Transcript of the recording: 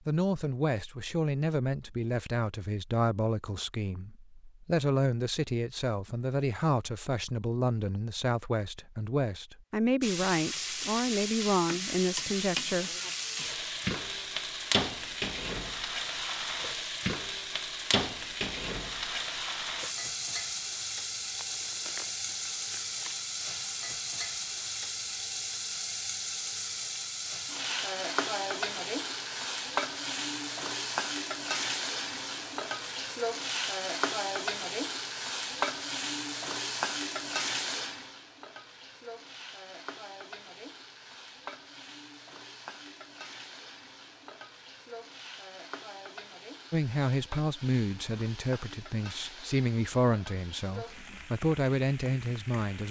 The North and West were surely never meant to be left out of his diabolical scheme, let alone the city itself and the very heart of fashionable London in the south-west and west. I may be right, or I may be wrong in this conjecture. Knowing how his past moods had interpreted things seemingly foreign to himself, I thought I would enter into his mind as